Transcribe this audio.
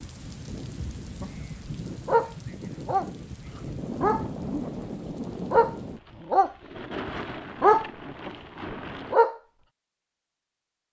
(no speech)